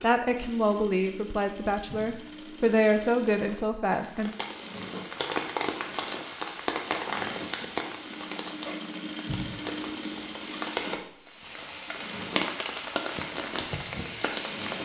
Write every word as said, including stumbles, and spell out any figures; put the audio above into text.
That I can well believe, replied the bachelor, for they are so good and so fat, and